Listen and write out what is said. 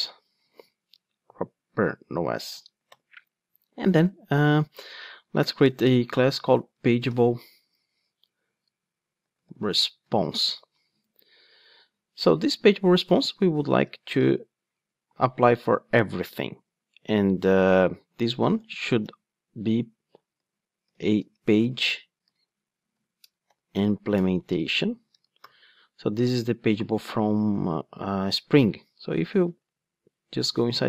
RapperNoS. And then let's create a class called PageableResponse. So this PageableResponse we would like to apply for everything, and this one should be a page implementation. So this is the Pageable from Spring. So if you just go inside